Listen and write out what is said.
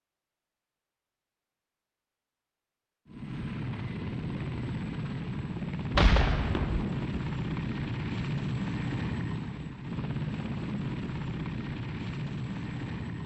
(no speech)